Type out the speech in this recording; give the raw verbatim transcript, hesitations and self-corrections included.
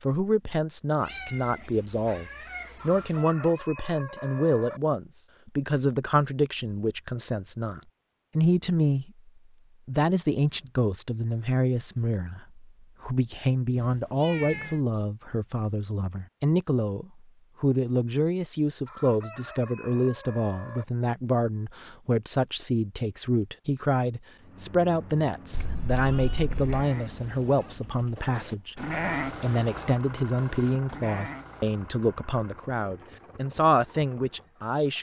For who repents not cannot be absolved, nor can one both repent and will at once, because of the contradiction which consents not. And he to me, that is the ancient ghost of the Nepharious Myrrha, who became beyond all rightful love her father's lover. And Niccolò, who the luxurious use of cloves discovered earliest of all, within that garden where such seed takes root, he cried, "Spread out the nets, that I may take the lioness and her whelps upon the passage," and then extended his unpitying claws to look upon the crowd, and saw a thing which I should